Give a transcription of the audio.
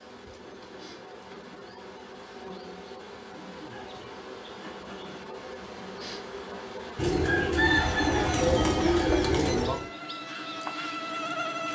(no speech)